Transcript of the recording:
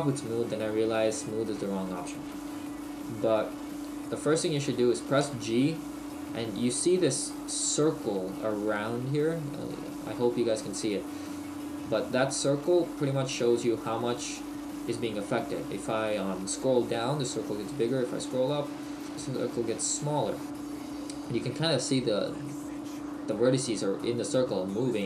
with smooth, then I realized smooth is the wrong option. But the first thing you should do is press G, and you see this circle around here. I hope you guys can see it. But that circle pretty much shows you how much is being affected. If I scroll down, the circle gets bigger. If I scroll up, the circle gets smaller. And you can kind of see the vertices are in the circle moving.